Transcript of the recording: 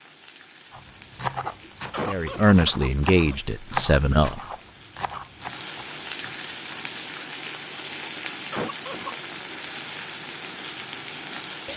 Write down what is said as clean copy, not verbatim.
Harry earnestly engaged at 7-0.